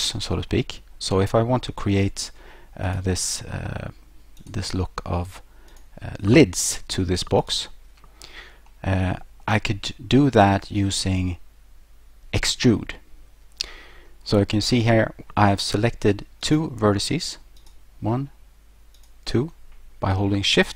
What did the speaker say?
so to speak. So if I want to create this look of lids to this box, I could do that using extrude. So you can see here I have selected 2 vertices, 1, 2, by holding Shift